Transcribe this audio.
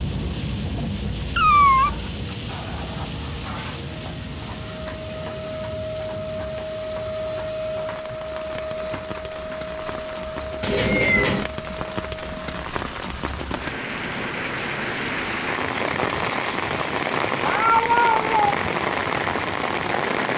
(no speech)